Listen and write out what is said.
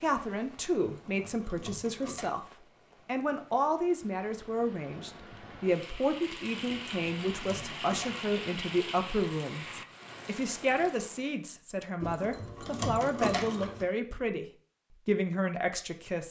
Catherine, too, made some purchases herself, and when all these matters were arranged, the important evening came which was to usher her into the upper rooms. "If you scatter the seeds," said her mother, "the flower bed will look very pretty," giving her an extra kiss.